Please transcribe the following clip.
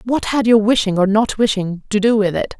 What had your wishing or not wishing to do with it?